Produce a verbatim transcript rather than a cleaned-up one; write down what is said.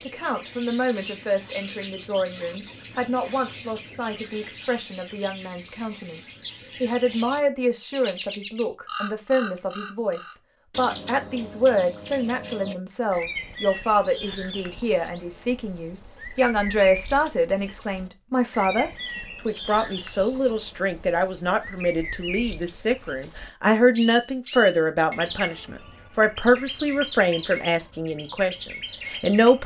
The Count, from the moment of first entering the drawing-room, had not once lost sight of the expression of the young man's countenance. He had admired the assurance of his look and the firmness of his voice, but at these words, so natural in themselves, "Your father is indeed here and is seeking you," young Andreas started and exclaimed, "My father?" Which brought me so little strength that I was not permitted to leave the sick room. I heard nothing further about my punishment, for I purposely refrained from asking any questions, and no